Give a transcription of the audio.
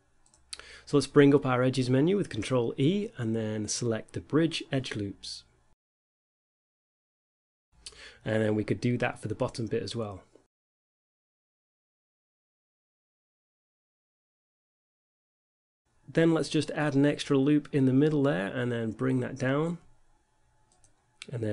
So let's bring up our Edges menu with Ctrl E and then select the Bridge Edge Loops. And then we could do that for the bottom bit as well. Then let's just add an extra loop in the middle there and then bring that down. And then